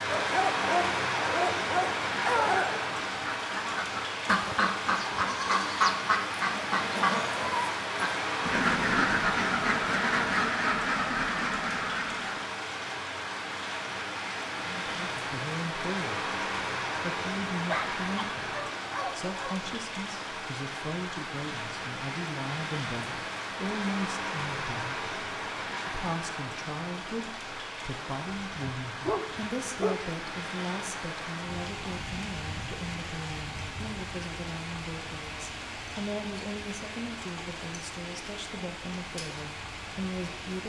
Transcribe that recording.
Self-consciousness is afraid of greatness in every line and breath, almost in the dark. She passed from childhood to body, womanhood. And this little bit is the last bit I will ever give anyone after in the beginning, not represented on my database. And then it was only the second or two before the stories touched the bottom of the river, and it was beautiful.